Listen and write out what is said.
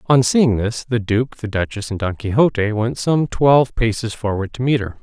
On seeing this, the Duke, the Duchess, and Don Quixote went some 12 paces forward to meet her.